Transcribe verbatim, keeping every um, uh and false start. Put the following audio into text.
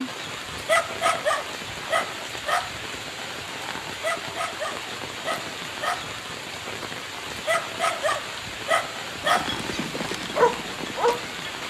(no speech)